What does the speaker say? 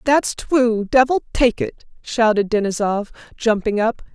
"That's Twu, devil take it!" shouted Denísov, jumping up.